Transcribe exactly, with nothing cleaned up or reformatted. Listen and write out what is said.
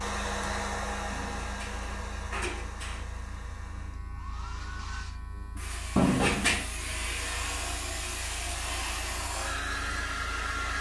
(no speech)